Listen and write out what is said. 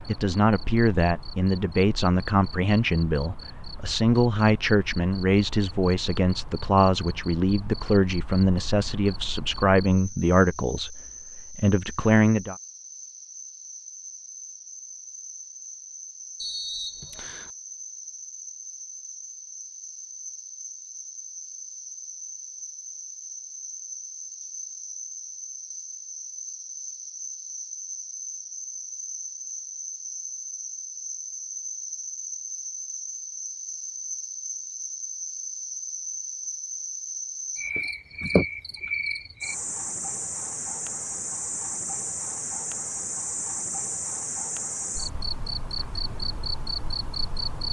It does not appear that, in the debates on the Comprehension Bill, a single high churchman raised his voice against the clause which relieved the clergy from the necessity of subscribing the Articles, and of declaring the